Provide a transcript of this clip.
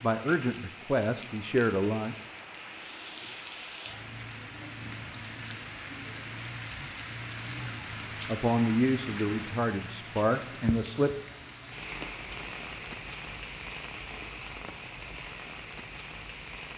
By urgent request, we shared a lunch. Upon the use of the retarded spark and the slip